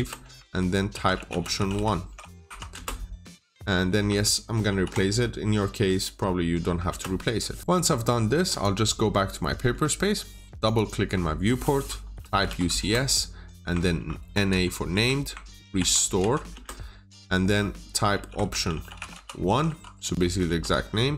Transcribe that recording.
and then type option 1. And then yes, I'm gonna replace it. In your case, probably you don't have to replace it. Once I've done this, I'll just go back to my Paperspace, double click in my viewport, type UCS, and then NA for named, restore, and then type option 1, so basically the exact name,